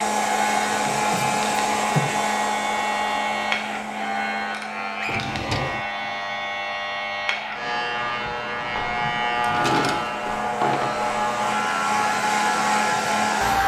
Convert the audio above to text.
(no speech)